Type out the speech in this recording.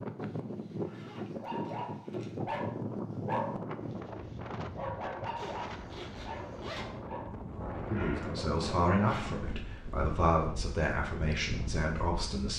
Remove themselves far enough from it by the violence of their affirmations and obstinacy.